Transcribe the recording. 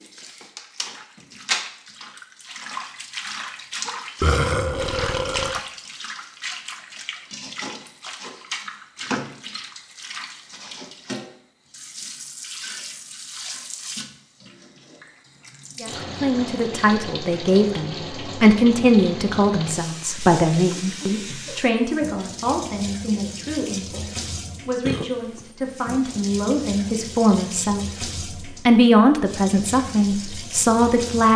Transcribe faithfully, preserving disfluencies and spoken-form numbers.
Cling to the title they gave them, and continue to call themselves by their name. Trained to regard all things in their true import, was rejoiced to find him loathing his former self, and beyond the present suffering, saw the glad